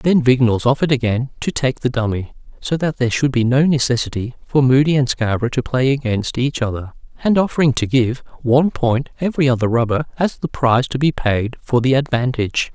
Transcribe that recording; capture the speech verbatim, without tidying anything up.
Then Vignall's offered again to take the dummy, so that there should be no necessity for Moody and Scarborough to play against each other, and offering to give one point every other rubber as the prize to be paid for the advantage.